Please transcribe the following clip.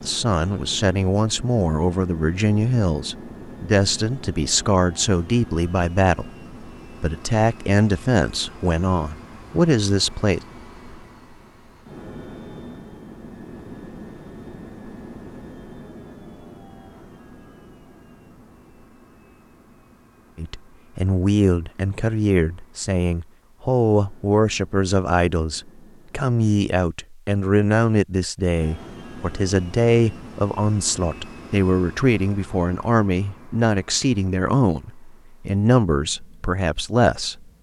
The sun was setting once more over the Virginia hills, destined to be scarred so deeply by battle. But attack and defense went on. What is this place? And wheeled and careered, saying, Ho, worshippers of idols, come ye out, and renown it this day, for 'tis a day of onslaught. They were retreating before an army not exceeding their own, in numbers perhaps less,